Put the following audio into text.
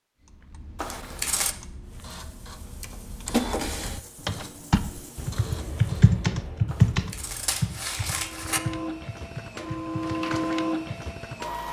(no speech)